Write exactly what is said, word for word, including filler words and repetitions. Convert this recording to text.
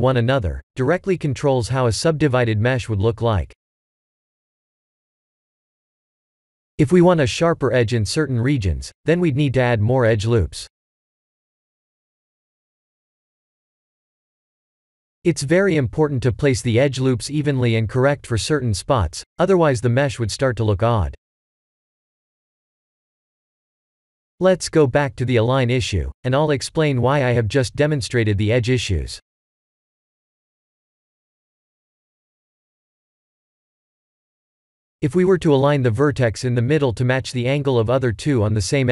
one another, directly controls how a subdivided mesh would look like. If we want a sharper edge in certain regions, then we'd need to add more edge loops. It's very important to place the edge loops evenly and correct for certain spots, otherwise the mesh would start to look odd. Let's go back to the align issue, and I'll explain why I have just demonstrated the edge issues. If we were to align the vertex in the middle to match the angle of other two on the same